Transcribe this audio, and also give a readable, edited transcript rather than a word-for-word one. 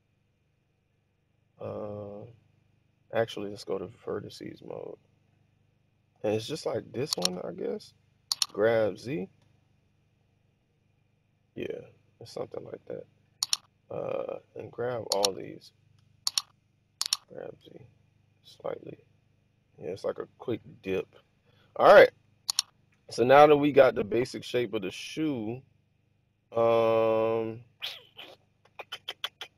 Actually, let's go to vertices mode. And it's just like this one, I guess. Grab Z. Yeah, it's something like that. And grab all these. Grab Z slightly. Yeah, it's like a quick dip. All right. So now that we got the basic shape of the shoe,